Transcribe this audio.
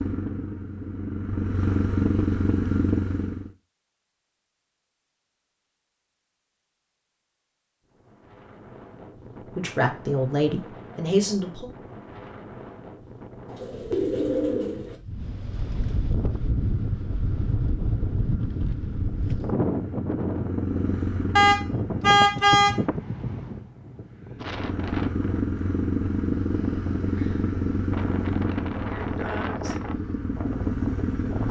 which wrapped the old lady, and hastened to pull.